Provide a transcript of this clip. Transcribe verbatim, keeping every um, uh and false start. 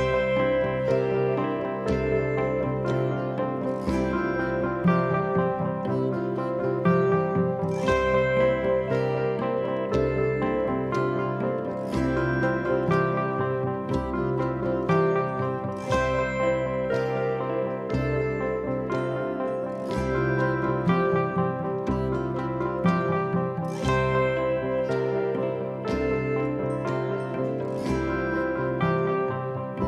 (no speech)